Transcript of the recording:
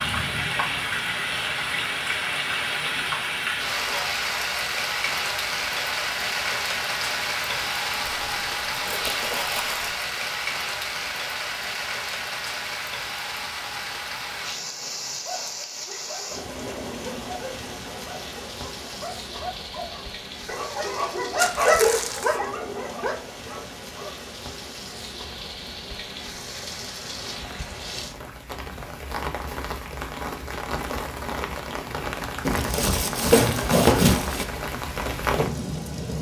(no speech)